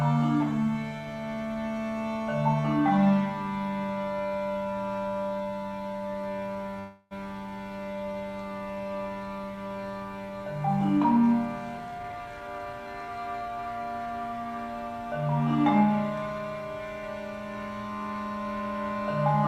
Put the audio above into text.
(no speech)